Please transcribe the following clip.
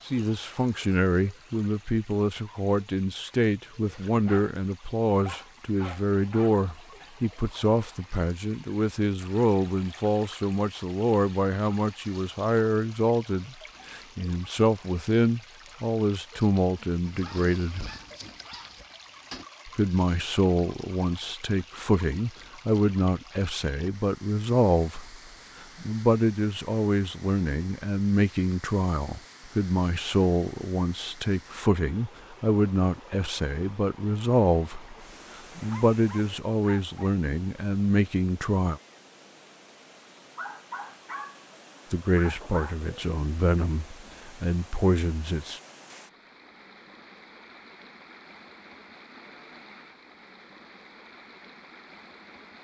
see this functionary, whom the people escort in state with wonder and applause to his very door. He puts off the pageant with his robe, and falls so much the lower by how much he was higher exalted. In himself within, all is tumult and degraded. Could my soul once take footing, I would not essay, but resolve. But it is always learning and making trial. Could my soul once take footing, I would not essay, but resolve. But it is always learning and making trial. The greatest part of its own venom, and poisons its